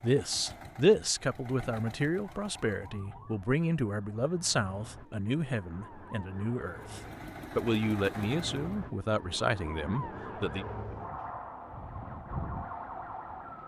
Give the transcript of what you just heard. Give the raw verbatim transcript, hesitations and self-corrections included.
This, this, coupled with our material prosperity, will bring into our beloved South a new heaven and a new earth. But will you let me assume, without reciting them, that the